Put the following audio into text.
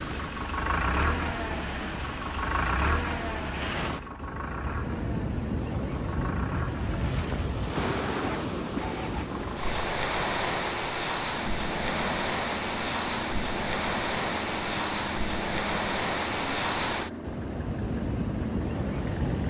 (no speech)